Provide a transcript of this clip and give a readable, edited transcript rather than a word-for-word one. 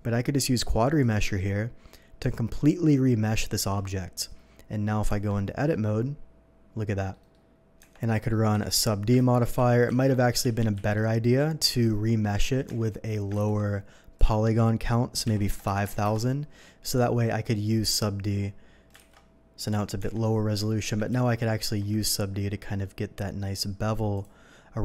But I could just use Quad Remesher here to completely remesh this object. And now if I go into edit mode, look at that. And I could run a sub D modifier. It might have actually been a better idea to remesh it with a lower polygon count, so maybe 5,000. So that way I could use sub D. So now it's a bit lower resolution, but now I could actually use sub D to kind of get that nice bevel